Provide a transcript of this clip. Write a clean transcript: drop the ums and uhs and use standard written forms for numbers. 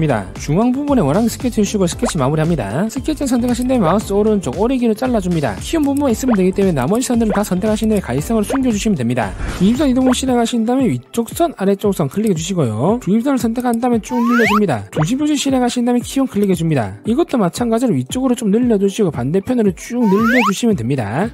중앙 부분에 원하는 스케치 주시고 스케치 마무리합니다. 스케치 선택하신 다음에 마우스 오른쪽 오리기로 잘라줍니다. 키운 부분만 있으면 되기 때문에 나머지 선들을 다 선택하신 다음에 가이성으로 숨겨주시면 됩니다. 중립선 이동을 실행하신 다음에 위쪽 선, 아래쪽 선 클릭해주시고요. 중립선을 선택한 다음에 쭉 늘려줍니다. 중심 표시 실행하신 다음에 키운 클릭해줍니다. 이것도 마찬가지로 위쪽으로 좀 늘려주시고 반대편으로 쭉 늘려주시면 됩니다.